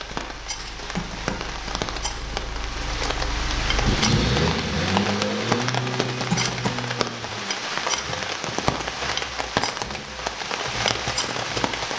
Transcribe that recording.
(no speech)